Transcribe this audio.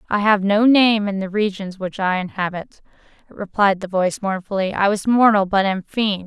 I have no name in the regions which I inhabit, replied the voice mournfully. I was mortal, but am fiend.